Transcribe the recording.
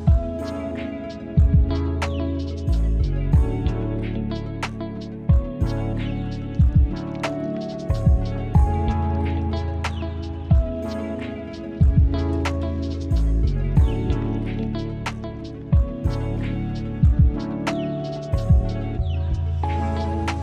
(no speech)